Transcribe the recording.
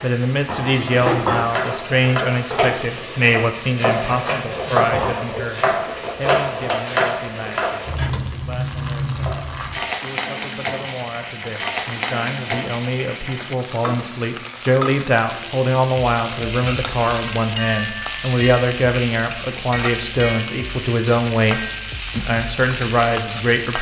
But in the midst of these yells of how the strange, unexpected, nay, what seemed an impossible cry could be heard, Hemmings gave an interrupting laugh. His laugh no more stopped. He would suffer but little more after this. His dying would be only a peaceful falling asleep. Joe leaped out, holding on the while to the rim of the car with one hand, and with the other gathering up a quantity of stones equal to his own weight, and starting to rise with great rapidity.